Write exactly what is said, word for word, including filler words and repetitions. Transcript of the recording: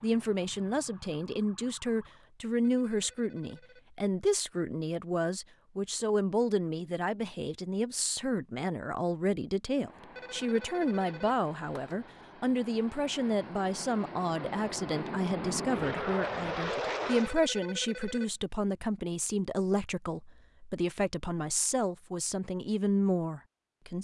The information thus obtained induced her to renew her scrutiny, and this scrutiny it was which so emboldened me that I behaved in the absurd manner already detailed. She returned my bow, however, under the impression that by some odd accident I had discovered her identity. The impression she produced upon the company seemed electrical, but the effect upon myself was something even more